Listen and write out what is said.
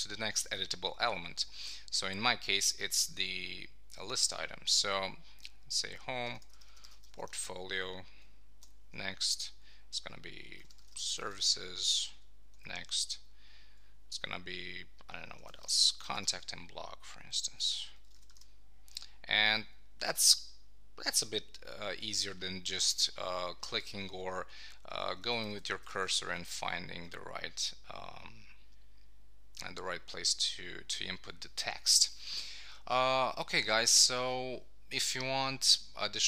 to the next editable element. So in my case, it's the list item. So let's say home, portfolio, next. It's going to be services, next. It's going to be, I don't know what else, contact and blog, for instance. And that's a bit easier than just clicking or going with your cursor and finding the right place to input the text. Okay guys, so if you want additional